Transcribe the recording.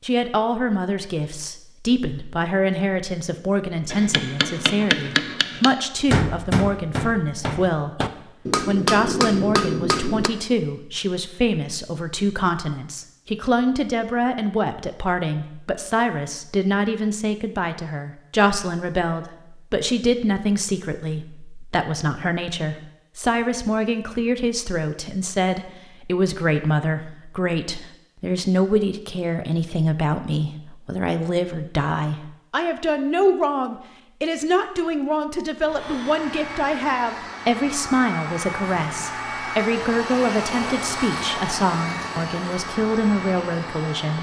She had all her mother's gifts, deepened by her inheritance of Morgan intensity and sincerity, much, too, of the Morgan firmness of will. When Jocelyn Morgan was 22, she was famous over 2 continents. He clung to Deborah and wept at parting, but Cyrus did not even say goodbye to her. Jocelyn rebelled, but she did nothing secretly. That was not her nature. Cyrus Morgan cleared his throat and said, "It was great, Mother, great. There's nobody to care anything about me, whether I live or die." "I have done no wrong. It is not doing wrong to develop the one gift I have." Every smile was a caress, every gurgle of attempted speech a song. Morgan was killed in a railroad collision.